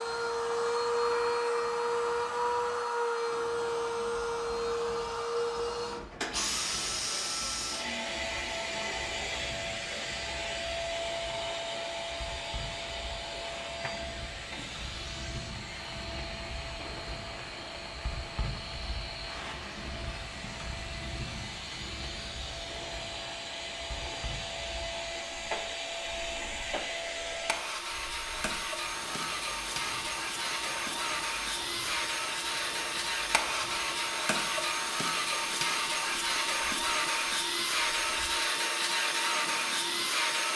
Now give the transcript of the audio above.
(no speech)